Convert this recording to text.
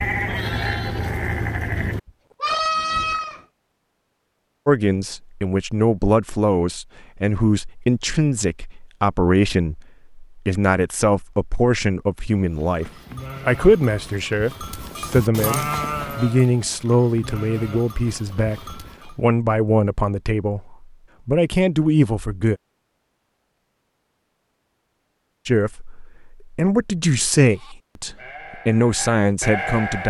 Organs in which no blood flows and whose intrinsic operation is not itself a portion of human life. I could, Master Sheriff, said the man, beginning slowly to lay the gold pieces back, one by one upon the table. But I can't do evil for good. Sheriff, and what did you say? And no signs had come to